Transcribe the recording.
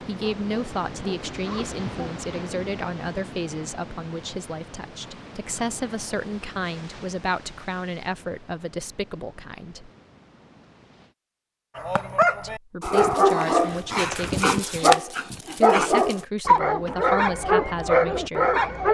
He gave no thought to the extraneous influence it exerted on other phases upon which his life touched. Success of a certain kind was about to crown an effort of a despicable kind. Replaced the jars from which he had taken the materials, filled a second crucible with a harmless haphazard mixture.